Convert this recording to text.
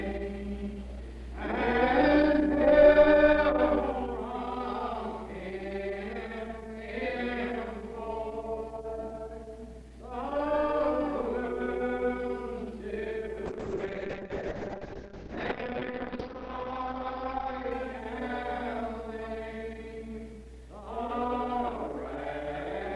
(no speech)